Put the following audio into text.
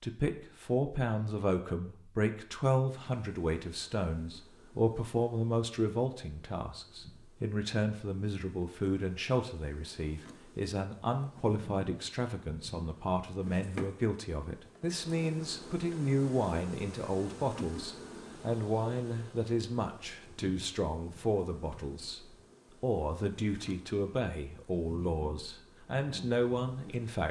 To pick 4 pounds of oakum, break 12 hundredweight of stones, or perform the most revolting tasks, in return for the miserable food and shelter they receive, is an unqualified extravagance on the part of the men who are guilty of it. This means putting new wine into old bottles, and wine that is much too strong for the bottles, or the duty to obey all laws, and no one, in fact,